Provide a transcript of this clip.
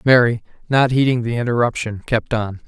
Mary, not heeding the interruption, kept on.